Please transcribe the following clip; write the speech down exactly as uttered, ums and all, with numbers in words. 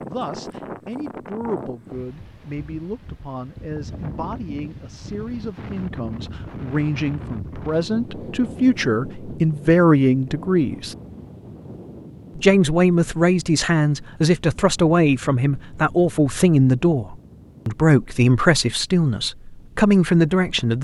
Thus, any durable good may be looked upon as embodying a series of incomes ranging from present to future in varying degrees. James Weymouth raised his hands as if to thrust away from him that awful thing in the door, and broke the impressive stillness, coming from the direction of the